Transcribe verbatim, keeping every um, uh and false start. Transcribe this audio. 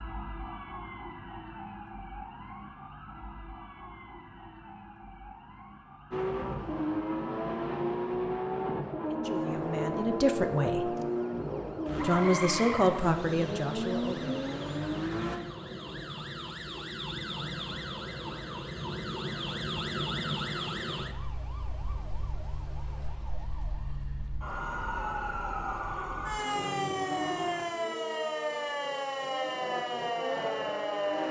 Enjoy, young man, in a different way. John was the so-called property of Joshua Owen.